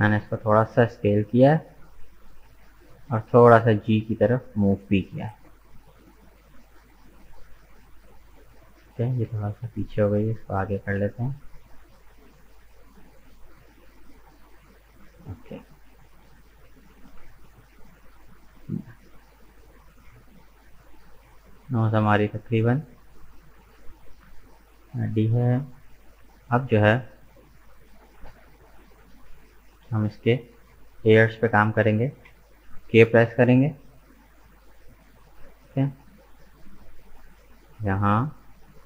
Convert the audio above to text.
मैंने इसको थोड़ा सा स्केल किया है और थोड़ा सा जी की तरफ मूव भी किया है। ठीक है, ये थोड़ा सा पीछे हो गई, इसको आगे कर लेते हैं। ओके, नोज हमारी तकरीबन रेडी है। अब जो है हम इसके एयर्स पे काम करेंगे। के प्रेस करेंगे, ठीक है, यहाँ